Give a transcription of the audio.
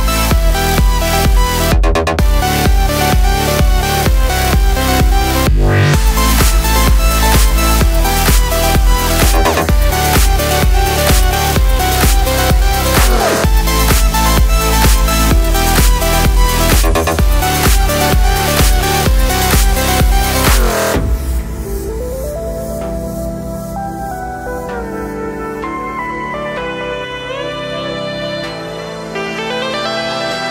(no speech)